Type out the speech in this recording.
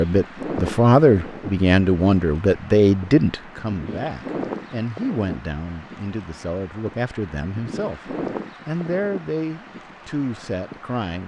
But the father began to wonder that they didn't come back, and he went down into the cellar to look after them himself. And there they two sat crying.